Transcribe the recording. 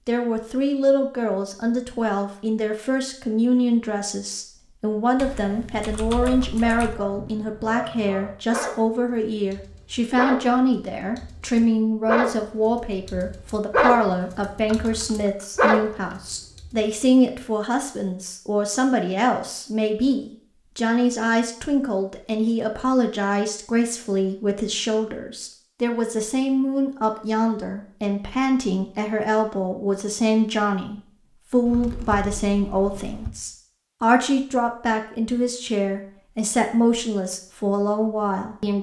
There were 3 little girls under 12 in their first communion dresses, and one of them had an orange marigold in her black hair just over her ear. She found Johnny there, trimming rows of wallpaper for the parlor of Banker Smith's new house. They sing it for husbands or somebody else, maybe. Johnny's eyes twinkled and he apologized gracefully with his shoulders. There was the same moon up yonder, and panting at her elbow was the same Johnny, fooled by the same old things. Archie dropped back into his chair and sat motionless for a long while.